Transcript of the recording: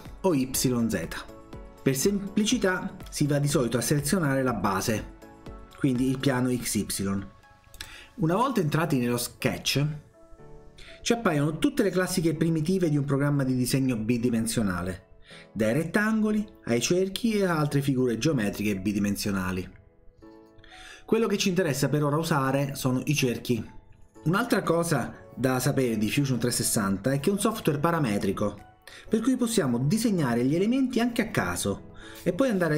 o YZ. Per semplicità si va di solito a selezionare la base, quindi il piano XY. Una volta entrati nello sketch, ci appaiono tutte le classiche primitive di un programma di disegno bidimensionale, dai rettangoli ai cerchi e a altre figure geometriche bidimensionali. Quello che ci interessa per ora usare sono i cerchi. Un'altra cosa da sapere di Fusion 360 è che è un software parametrico, per cui possiamo disegnare gli elementi anche a caso e poi andare